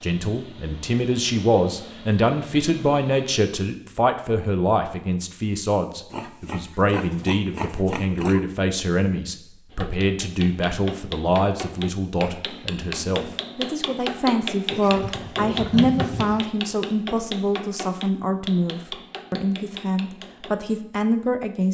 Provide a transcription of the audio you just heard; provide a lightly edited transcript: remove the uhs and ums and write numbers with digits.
Gentle and timid as she was, and unfitted by nature to fight for her life against fierce odds, it was brave indeed of the poor kangaroo to face her enemies, prepared to do battle for the lives of little Dot and herself. That is what I fancy, for I had never found him so impossible to soften or to move in his hand, but his anger against